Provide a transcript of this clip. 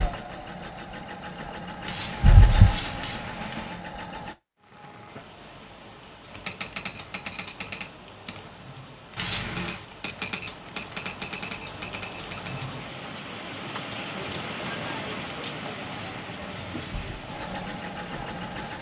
(no speech)